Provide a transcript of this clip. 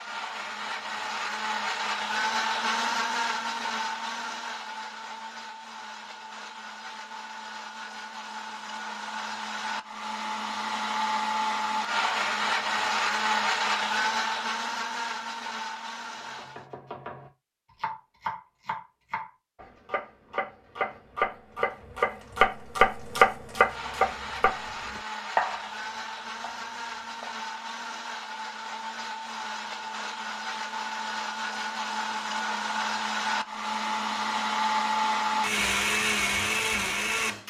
(no speech)